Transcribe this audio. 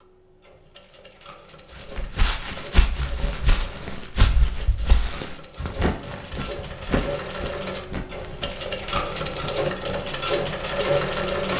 (no speech)